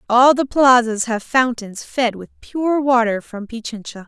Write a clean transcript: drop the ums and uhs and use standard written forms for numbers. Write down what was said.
All the plazas have fountains fed with pure water from Pichincha.